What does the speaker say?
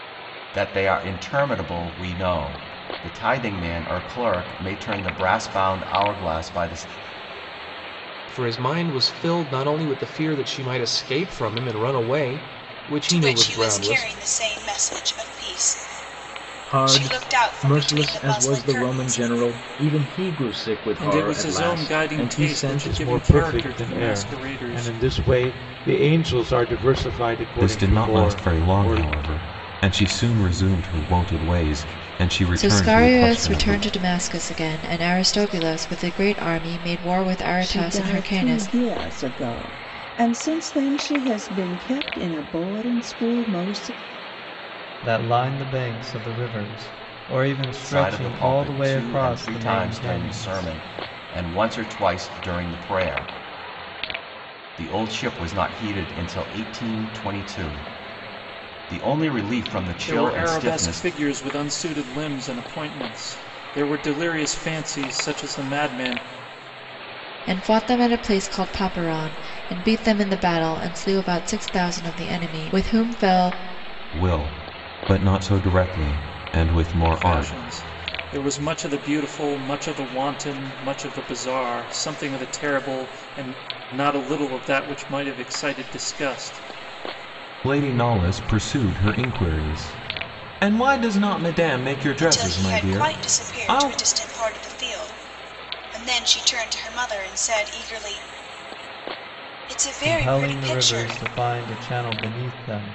That they are interminable we know. The tithing man or clerk may turn the brass-bound hourglass by the... For his mind was filled not only with the fear that she might escape from him and run away, which he knew was groundless. He was carrying the same message of peace. Hard, merciless as was the Roman general, even he grew sick with horror at last, and he sent is more perfect than air, and in this way the angels are diversified according to This did not last very long, however, and she soon resumed her wonted ways, and she returned So Scaurus returned to Damascus again, and Aristobulus with a great army made war with Aretas and Hyrcanus. 2 years ago, and since then she has been kept in a boarding school most that line the banks of the rivers, or even stretching all the way across the 3 times during the sermon, and once or twice during the prayer. The old ship was not heated until 1822. The only relief from the chill and stiffness... There were arabesque figures with unsuited limbs and appointments. There were delirious fancies such as a madman. And fought them at a place called Paparon, and beat them in the battle, and slew about 6,000 of the enemy, with whom fell... Will, but not so directly, and with more art. There was much of the beautiful, much of the wanton, much of the bizarre, something of the terrible, and not a little of that which might have excited disgust. Lady Nolus pursued her inquiries. And why does not Madame make your dresses, my dear? Until he had quite disappeared to a distant part of the field. And then she turned to her mother and said eagerly, "It's a very pretty picture." Compelling the rivers to find a channel beneath them.